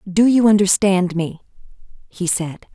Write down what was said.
"Do you understand me?" he said.